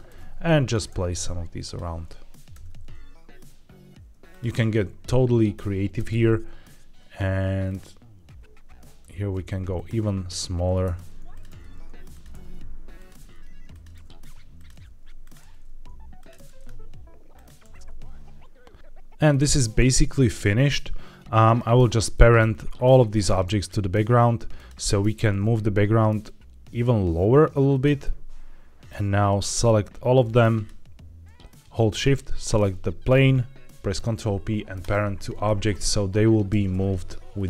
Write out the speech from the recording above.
and just place some of these around. You can get totally creative here, and here we can go even smaller. And this is basically finished. I will just parent all of these objects to the background, so we can move the background even lower a little bit. And now select all of them, hold Shift, select the plane, press Ctrl P and parent to objects, so they will be moved with